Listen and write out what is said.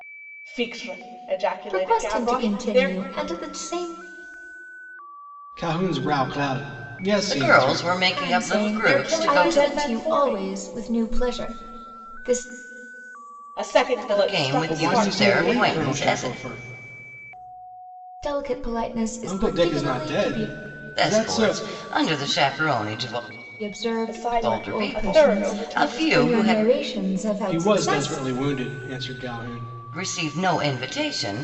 Fichtre, ejaculated Gavroche. Requesting to continue, and at the same... Calhoun's brow clouded. Yes, the girls were making up little groups to go to you always with new pleasure. This... A second bullet game with you and their acquaintance, as it... Delicate politeness is Uncle Dick is not dead. Escorts, under the chaperonage of older people. A few who had... He was desperately wounded, answered Calhoun. Received no invitation